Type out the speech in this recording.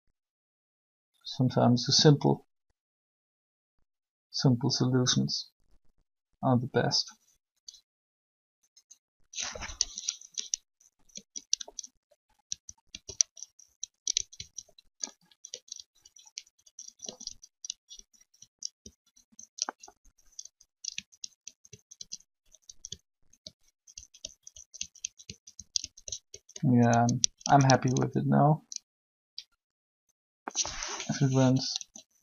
Sometimes the simple solutions are the best. Yeah, I'm happy with it now. If it runs